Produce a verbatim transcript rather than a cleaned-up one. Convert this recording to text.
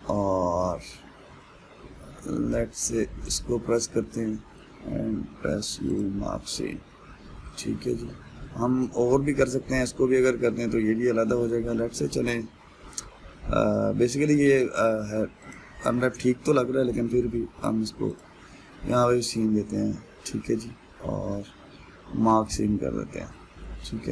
और let's say इसको press करते हैं एंड प्रेस यू मार्क से। ठीक है जी, हम और भी कर सकते हैं, इसको भी अगर करते हैं तो ये भी अलग हो जाएगा। लेट्स से चलें, बेसिकली ये आ, है अनरैप ठीक तो लग रहा है, लेकिन फिर भी हम इसको यहाँ पे सीन देते हैं। ठीक है जी, और मार्क सीन कर देते हैं। ठीक है।